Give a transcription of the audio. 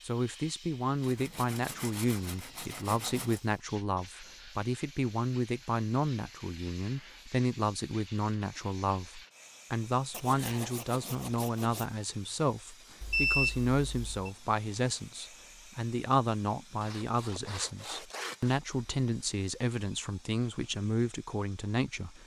So if this be one with it by natural union, it loves it with natural love. But if it be one with it by non-natural union, then it loves it with non-natural love. And thus one angel does not know another as himself, because he knows himself by his essence, and the other not by the other's essence. The natural tendency is evidenced from things which are moved according to nature,